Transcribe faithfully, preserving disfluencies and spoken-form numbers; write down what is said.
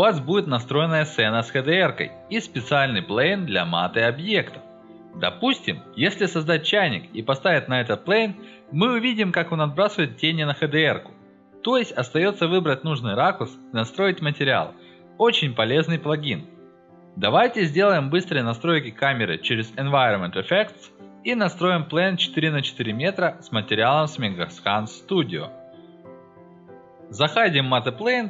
У вас будет настроенная сцена с эйч ди ар-кой и специальный плейн для маты объектов. Допустим, если создать чайник и поставить на этот плейн, мы увидим, как он отбрасывает тени на эйч ди ар-ку. То есть остается выбрать нужный ракурс и настроить материал. Очень полезный плагин. Давайте сделаем быстрые настройки камеры через Environment Effects и настроим плейн четыре на четыре метра с материалом с Megascan Studio. Заходим в Matte Plane